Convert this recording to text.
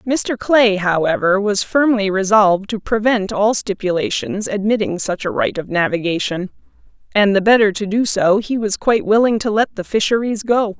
Mr. Clay, however, was firmly resolved to prevent all stipulations admitting such a right of navigation, and the better to do so, he was quite willing to let the fisheries go.